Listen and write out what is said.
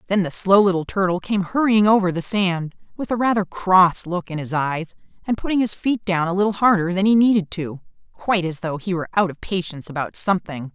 Then the slow little turtle came hurrying over the sand, with a rather cross look in his eyes, and putting his feet down a little harder than he needed to, quite as though he were out of patience about something.